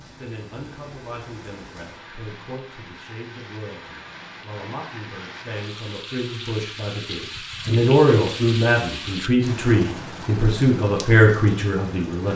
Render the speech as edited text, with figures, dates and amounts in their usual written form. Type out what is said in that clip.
than an uncompromising Democrat and a court to the shades of royalty, while a mockingbird sang from a fringed bush by the gate, and an oriole flew madly from tree to tree in pursuit of a fair creature of the